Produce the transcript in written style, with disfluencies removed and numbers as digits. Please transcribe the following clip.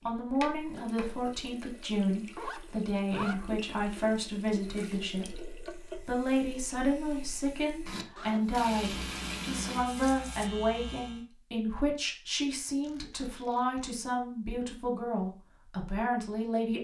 On the morning of the 14th of June, the day in which I first visited the ship, the lady suddenly sickened and died, to slumber and waking, in which she seemed to fly to some beautiful girl, apparently Lady